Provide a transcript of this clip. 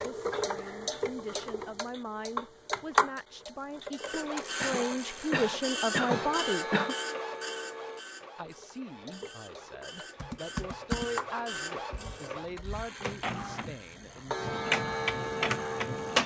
The strange condition of my mind was matched by an equally strange condition of my body. "I see," I said, "that your story as written is laid largely in stain indeed."